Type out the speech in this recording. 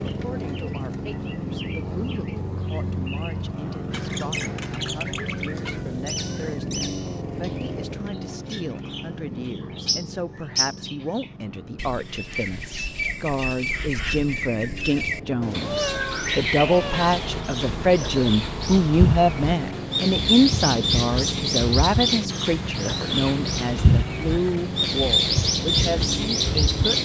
According to our figures, the Boogaloo ought to march into this bottle 100 years from next Thursday. But he is trying to steal 100 years, and so perhaps he won't enter the Arch of Finis. Guard is Jimfred Dink Jones, the double patch of the Fredgrim whom you have met. And the inside guard is a ravenous creature known as the Blue Wolf, which has seen a foot